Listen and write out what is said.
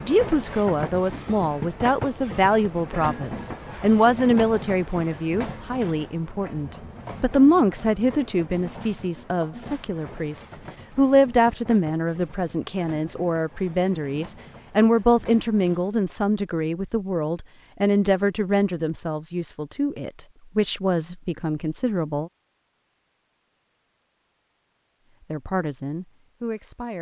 Guipúzcoa, though small, was doubtless a valuable province, and was, in a military point of view, highly important. But the monks had hitherto been a species of secular priests, who lived after the manner of the present canons or prebendaries, and were both intermingled in some degree with the world, and endeavored to render themselves useful to it, which was become considerable. Their partisan, who expired